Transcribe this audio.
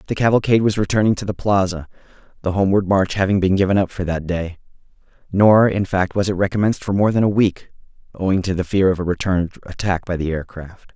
The cavalcade was returning to the plaza, the homeward march having been given up for that day. Nor, in fact, was it recommenced for more than a week, owing to the fear of a return attack by the aircraft.